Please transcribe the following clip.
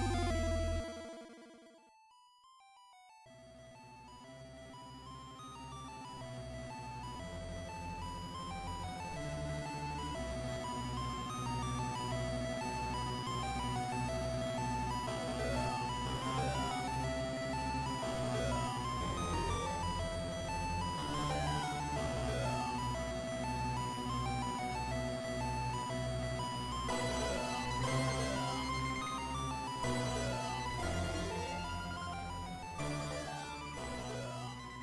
(no speech)